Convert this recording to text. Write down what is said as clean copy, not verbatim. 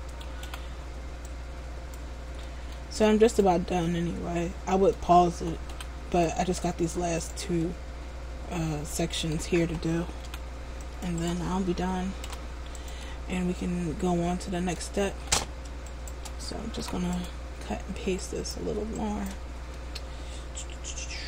So I'm just about done anyway. I would pause it, but I just got these last two sections here to do, and then I'll be done and we can go on to the next step. So I'm just gonna cut and paste this a little more.